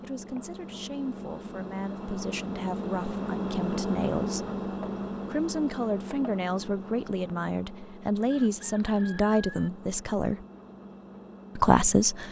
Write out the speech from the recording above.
It was considered shameful for a man of position to have rough, unkempt nails. Crimson-colored fingernails were greatly admired, and ladies sometimes dyed them this color. Classes